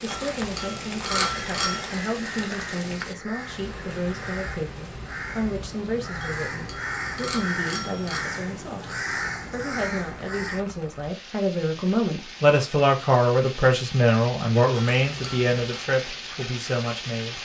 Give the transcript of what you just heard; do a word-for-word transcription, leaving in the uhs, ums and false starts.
He stood in the gently furnished apartment and held between his fingers a small sheet of rose-colored paper, on which some verses were written, written indeed by the officer himself, for who has not, at least once in his life, had a lyrical moment? Let us fill our car with a precious mineral, and what remains at the end of the trip will be so much made.